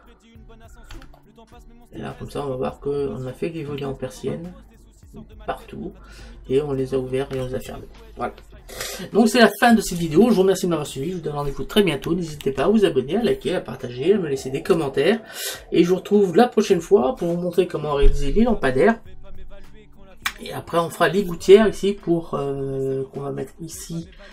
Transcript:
Et là, comme ça, on va voir qu'on a fait des volets en persienne partout et on les a ouverts et on les a fermés. Voilà. Donc c'est la fin de cette vidéo. Je vous remercie de m'avoir suivi. Je vous donne rendez-vous très bientôt. N'hésitez pas à vous abonner, à liker, à partager, à me laisser des commentaires. Et je vous retrouve la prochaine fois pour vous montrer comment réaliser les lampadaires. Et après on fera les gouttières ici pour qu'on va mettre ici